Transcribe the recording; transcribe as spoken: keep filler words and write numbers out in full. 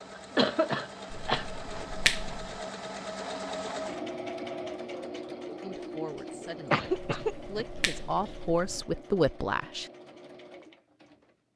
Forward suddenly, flicked his off horse with the whiplash.